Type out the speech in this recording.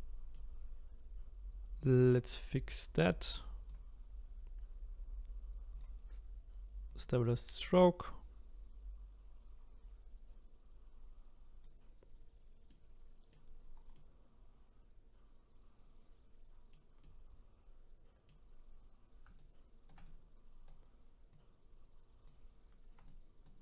Let's fix that. Stabilized stroke.